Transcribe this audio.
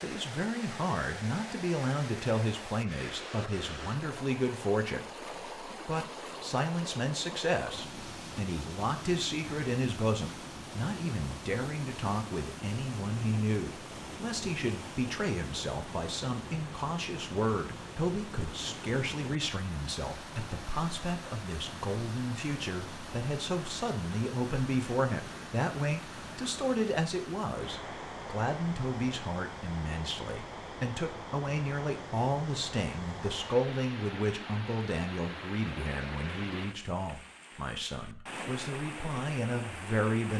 It is very hard not to be allowed to tell his playmates of his wonderfully good fortune. But silence meant success, and he locked his secret in his bosom, not even daring to talk with anyone he knew, lest he should betray himself by some incautious word. Toby could scarcely restrain himself at the prospect of this golden future that had so suddenly opened before him. That wink, distorted as it was, gladdened Toby's heart immensely, and took away nearly all the sting of the scolding with which Uncle Daniel greeted him when he reached home. "My son," was the reply in a very